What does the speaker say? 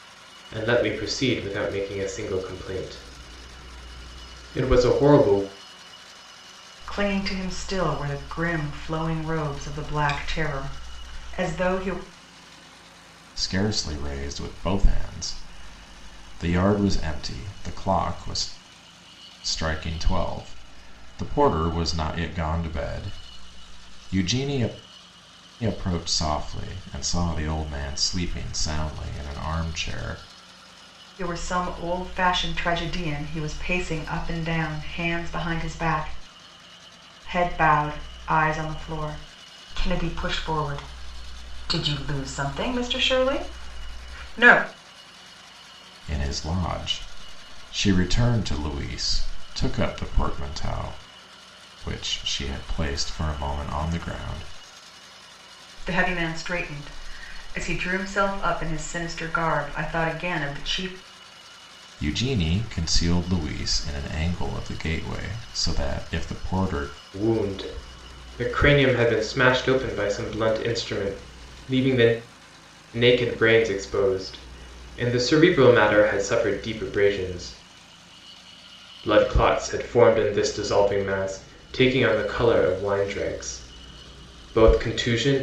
and let me proceed without making a single complaint. It was a horrible... Clinging to him still were the grim, flowing robes of the Black Terror, as though he... Scarcely raised with both hands. The yard was empty. The clock was striking 12. The porter was not yet gone to bed. Eugenie approached softly and saw the old man sleeping soundly in an armchair. There was some old-fashioned tragedian. He was pacing up and down, hands behind his back, head bowed, eyes on the floor. Kennedy pushed forward. "Did you lose something, Mr. Shirley?" "No." In his lodge. She returned to Louise, took up the portmanteau, which she had placed for a moment on the ground. The heavy man straightened. As he drew himself up in his sinister garb, I thought again of the chief... Eugenie concealed Louise in an angle of the gateway, so that if the porter... Wound. The cranium had been smashed open by some blunt instrument, leaving the naked brains exposed, and the cerebral matter had suffered deep abrasions. Blood clots had formed in this dissolving mass, taking on the color of wine dregs. Both contusion